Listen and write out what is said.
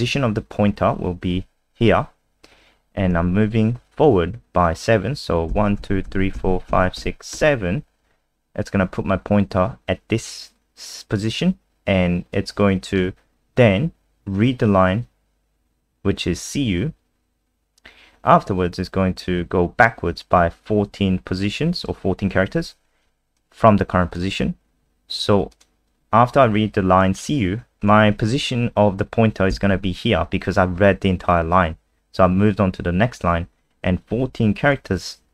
position of the pointer will be here, and I'm moving forward by 7. So 1, 2, 3, 4, 5, 6, 7. It's going to put my pointer at this position, and it's going to then read the line which is CU. Afterwards, it's going to go backwards by 14 positions or 14 characters from the current position. So after I read the line CU, my position of the pointer is going to be here because I've read the entire line. So I've moved on to the next line, and 14 characters